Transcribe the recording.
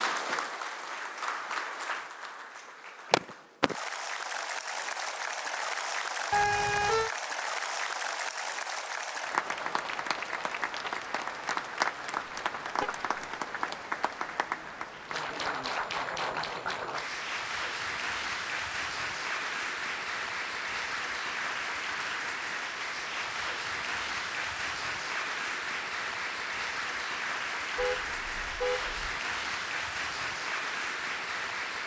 (no speech)